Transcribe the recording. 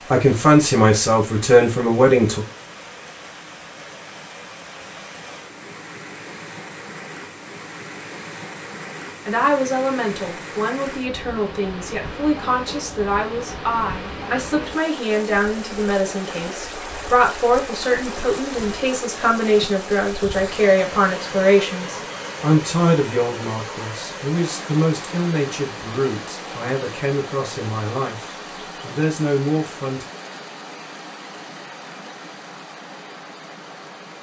I can fancy myself returned from a wedding tour. And I was elemental, one with the eternal things, yet fully conscious that I was I. I slipped my hand down into the medicine case, brought forth a certain potent and tasteless combination of drugs which I carry upon explorations. I'm tired of the old Marquis, who is the most ill-natured brute I ever came across in my life, and there's no more fun